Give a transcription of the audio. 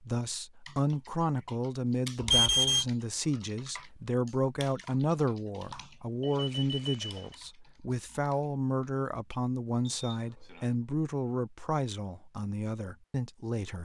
Thus, unchronicled amid the battles and the sieges, there broke out another war, a war of individuals, with foul murder upon the one side and brutal reprisal on the other. Later.